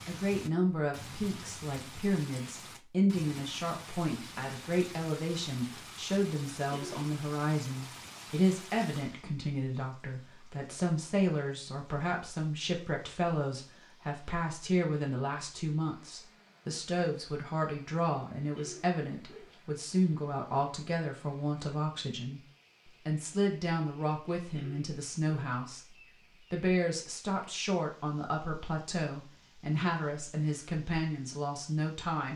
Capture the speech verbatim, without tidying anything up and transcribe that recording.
A great number of peaks like pyramids, ending in a sharp point at a great elevation, showed themselves on the horizon. "It is evident," continued the doctor, "that some sailors, or perhaps some shipwrecked fellows, have passed here within the last two months. The stoves would hardly draw, and it was evident would soon go out altogether for want of oxygen," and slid down the rock with him into the snow house. The bears stopped short on the upper plateau, and Hatteras and his companions lost no time